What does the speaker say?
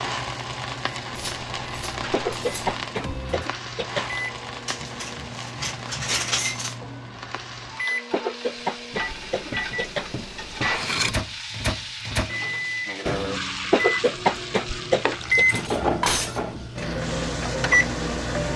(no speech)